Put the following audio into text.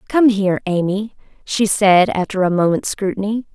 "Come here, Amy," she said after a moment's scrutiny.